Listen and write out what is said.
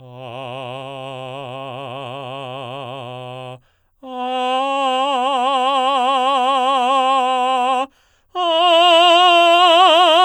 (no speech)